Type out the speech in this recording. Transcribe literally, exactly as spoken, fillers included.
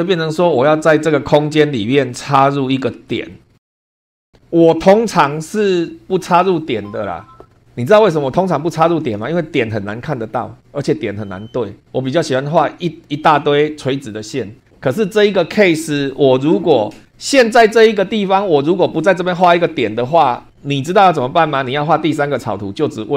就变成说我要在这个空间里面插入一个点。我通常是不插入点的啦。你知道为什么我通常不插入点吗？因为点很难看得到，而且点很难对。我比较喜欢画一一大堆垂直的线。可是这一个 case， 我如果现在这一个地方，我如果不在这边画一个点的话，你知道要怎么办吗？你要画第三个草图，就只为